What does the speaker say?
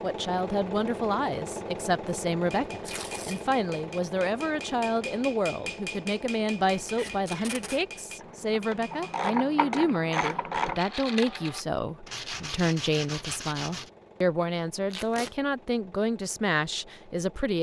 What child had wonderful eyes, except the same Rebecca? And finally, was there ever a child in the world who could make a man buy soap by the 100 cakes? Save Rebecca? I know you do, Mirandy, but that don't make you so, returned Jane with a smile. Dearborn answered, though I cannot think going to smash is a pretty